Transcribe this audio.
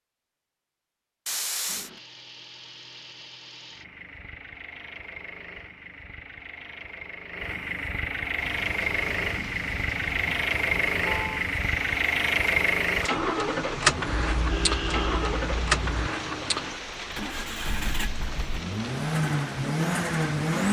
(no speech)